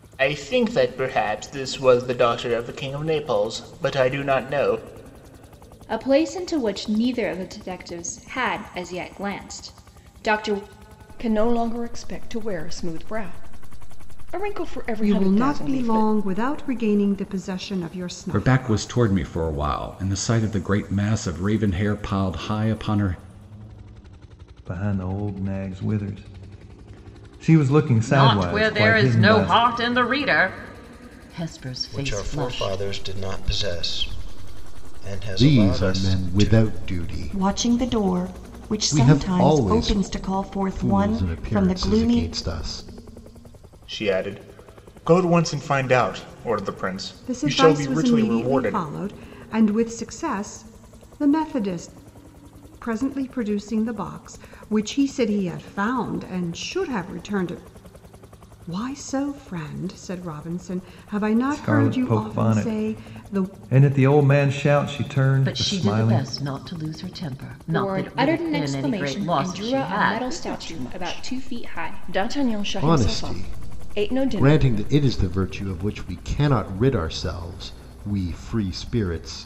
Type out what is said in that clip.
I think that perhaps this was the daughter of the King of Naples, but I do not know. A place into which neither of the detectives had as yet glanced. Dr. can no longer expect to wear a smooth brow. A wrinkle for every 100,000. You will not be long without regaining the possession of your snuff. Her back was toward me for a while, and the sight of the great mass of raven hair piled high upon her. Behind the old nag's withers. She was looking sidewise. Not where there is no heart in the reader. Hesper's face which our forefathers did not possess. And has these are men without duty. Watching the door, which sometimes opens to call forth one from the gloomy against us. She added. Go at once and find out, ordered the prince. This advice was immediately followed, and with success, the Methodist, presently producing the box, which he said he had found and should have returned it. Why so, friend, said Robinson. Have I not heard you often say the... And at the old man's shout, she turned but she smiling. Did the best not to lose her temper. Ward uttered an exclamation and drew out a metal statue about 2 feet high. D'Artagnan shut himself off. Ate no dinner. Granting that it is the virtue of which we cannot rid ourselves, we free spirits,